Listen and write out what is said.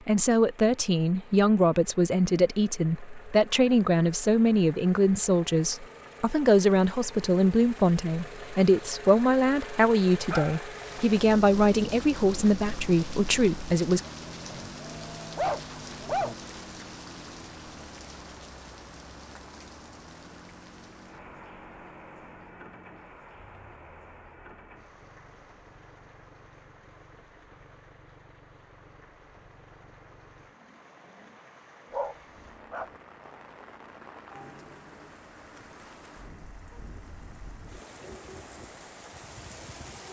And so at 13, young Roberts was entered at Eton, that training ground of so many of England's soldiers. Often goes around hospital in Bloemfontein, and it's, "Well, my lad, how are you today?" He began by riding every horse in the battery, or troop, as it was.